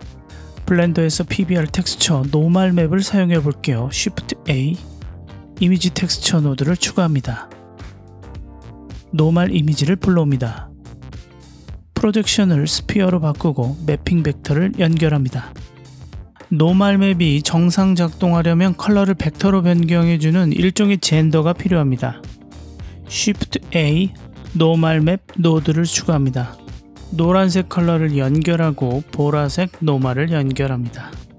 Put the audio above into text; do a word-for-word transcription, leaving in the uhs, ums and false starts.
블렌더에서 피비알 텍스처 노멀 맵을 사용해 볼게요. 쉬프트 에이, 이미지 텍스처 노드를 추가합니다. 노멀 이미지를 불러옵니다. 프로젝션을 스피어로 바꾸고 매핑 벡터를 연결합니다. 노멀 맵이 정상 작동하려면 컬러를 벡터로 변경해주는 일종의 젠더가 필요합니다. 쉬프트 에이, 노멀 맵 노드를 추가합니다. 노란색 컬러를 연결하고 보라색 노멀을 연결합니다.